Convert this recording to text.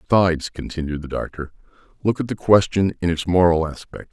Besides, continued the doctor, look at the question in its moral aspect.